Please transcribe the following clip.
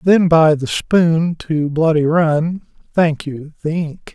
Then by the spoon to Bloody Run, thank you, the ink.